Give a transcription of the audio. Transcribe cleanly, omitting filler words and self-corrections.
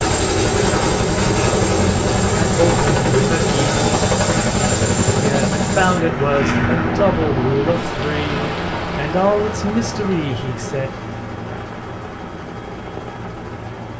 Found it was a double rule of 3, and all its mystery, he said.